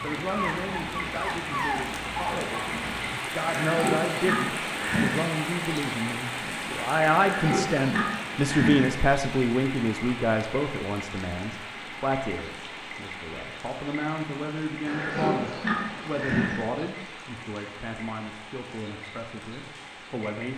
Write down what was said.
There's one remaining since I didn't do it. God knows I didn't. As long as you believe in me. I consent. Mr. Venus, passively winking his weak eyes both at once, demands. Blackbeard, top of the mound, the weather began to fall. Whether he applauded, Mr. White's pantomime was skillful and expressive here, or whether he